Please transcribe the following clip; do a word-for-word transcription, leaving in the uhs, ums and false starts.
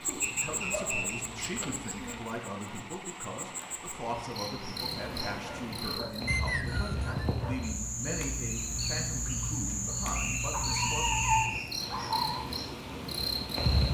Tell them suppose she could think like other people because the thoughts of other people had attached to her in countless lifetimes, leaving many a phantom conclusion behind, but this was